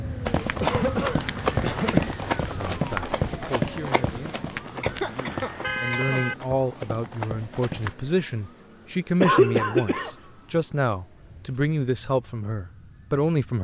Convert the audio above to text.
So in fact, before hearing the answer to you and learning all about your unfortunate position, she commissioned me at once, just now, to bring you this help from her, but only from